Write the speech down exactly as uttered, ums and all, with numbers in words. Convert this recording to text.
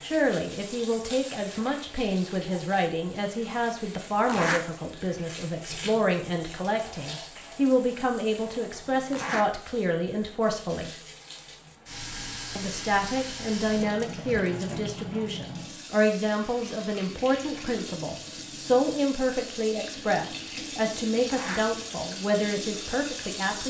Surely, if he will take as much pains with his writing as he has with the far more difficult business of exploring and collecting, he will become able to express his thought clearly and forcefully. The static and dynamic theories of distribution are examples of an important principle so imperfectly expressed as to make us doubtful whether it is perfectly applicated